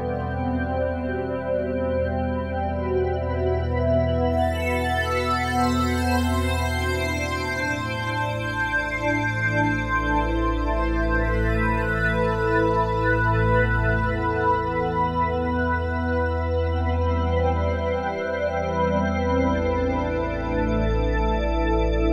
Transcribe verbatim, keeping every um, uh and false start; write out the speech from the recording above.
(no speech)